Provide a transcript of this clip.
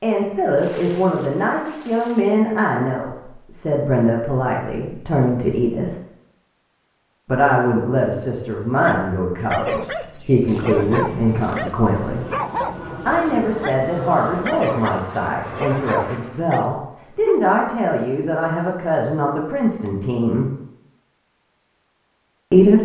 "And Philip is one of the nicest young men I know," said Brenda politely, turning to Edith. "But I wouldn't let a sister of mine go to college," he concluded inconsequently. "I never said that Harvard was my sight," interrupted Belle. "Didn't I tell you that I have a cousin on the Princeton team?" Edith